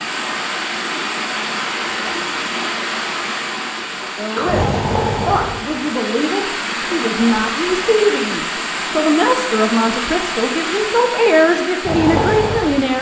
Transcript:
But, would you believe it? He was not receiving. So the master of Monte Cristo gives himself airs befitting a great millionaire.